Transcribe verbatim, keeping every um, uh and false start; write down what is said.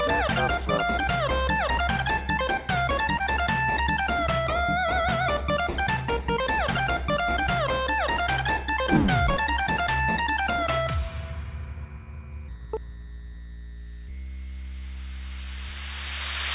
(no speech)